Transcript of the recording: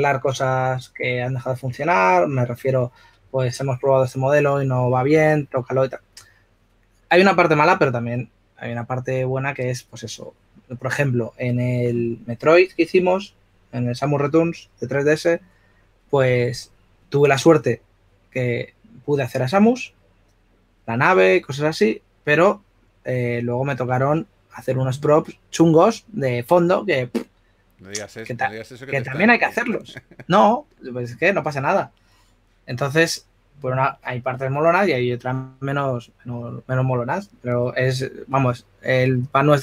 arreglar cosas que han dejado de funcionar. Me refiero, pues hemos probado este modelo y no va bien, tócalo y tal. Hay una parte mala, pero también hay una parte buena que es, pues eso. Por ejemplo, en el Metroid que hicimos, en el Samus Returns de 3DS, pues tuve la suerte que pude hacer a Samus, la nave, cosas así, pero luego me tocaron hacer unos props chungos de fondo que... No digas eso, que también hay que hacerlos. No, pues es que no pasa nada. Entonces, bueno, hay partes molonas y hay otras menos molonas. Pero es, vamos, el pan nuestro